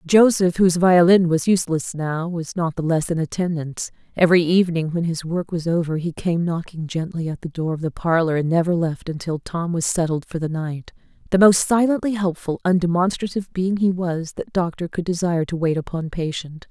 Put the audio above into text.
Joseph, whose violin was useless now, was not the less in attendance. Every evening when his work was over, he came knocking gently at the door of the parlor and never left until Tom was settled for the night. The most silently helpful, undemonstrative being he was that doctor could desire to wait upon patient.